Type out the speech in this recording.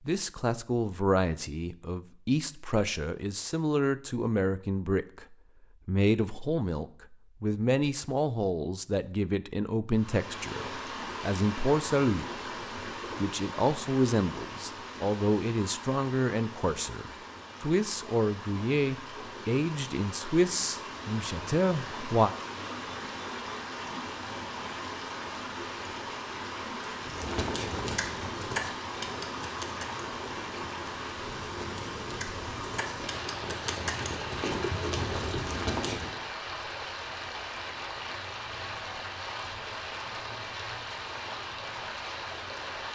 This classical variety of East Prussia is similar to American brick, made of whole milk, with many small holes that give it an open texture, as in Port Salut, which it also resembles, although it is stronger and coarser. Swiss or Gruyère, aged in Swiss Neuchâtel wine.